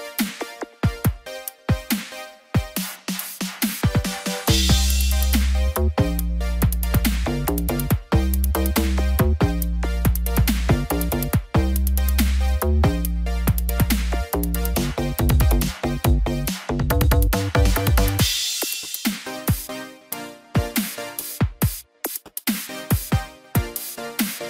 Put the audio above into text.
(no speech)